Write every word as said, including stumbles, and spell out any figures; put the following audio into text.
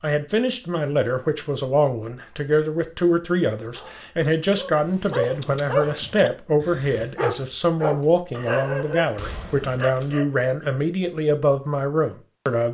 I had finished my letter, which was a long one, together with two or three others, and had just gotten to bed when I heard a step overhead as of someone walking along the gallery, which I now knew ran immediately above my room.